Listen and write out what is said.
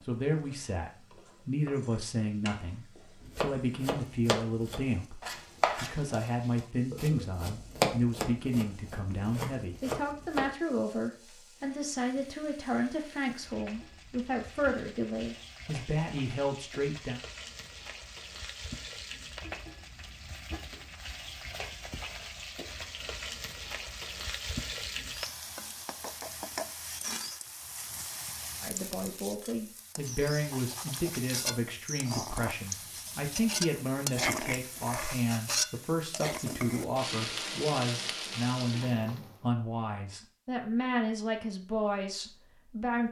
So there we sat, neither of us saying nothing, till I began to feel a little damp, because I had my thin things on, and it was beginning to come down heavy. They talked the matter over, and decided to return to Frank's home without further delay. As Batty held straight down. cried the boy boldly. His bearing was indicative of extreme depression. I think he had learned that to take offhand the first substitute who offered was, now and then, unwise. That man is like his boys, bound